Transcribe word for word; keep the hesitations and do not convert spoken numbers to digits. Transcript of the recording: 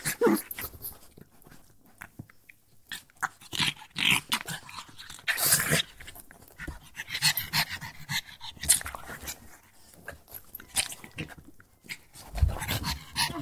(no speech)